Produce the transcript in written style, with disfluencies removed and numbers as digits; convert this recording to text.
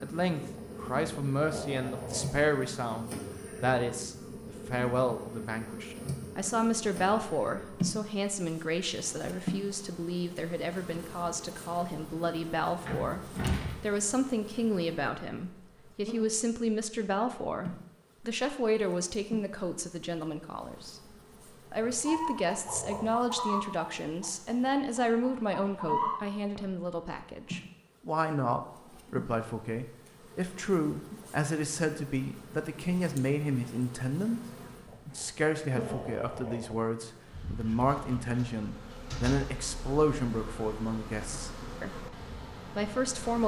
At length, cries for mercy and of despair resound. That is the farewell of the vanquished. I saw Mr. Balfour, so handsome and gracious that I refused to believe there had ever been cause to call him Bloody Balfour. There was something kingly about him, yet he was simply Mr. Balfour. The chef-waiter was taking the coats of the gentlemen callers. I received the guests, acknowledged the introductions, and then, as I removed my own coat, I handed him the little package. "Why not?" replied Fouquet. "If true, as it is said to be, that the king has made him his intendant?" Scarcely had Fouquet uttered these words with a marked intention, then an explosion broke forth among the guests. My first formal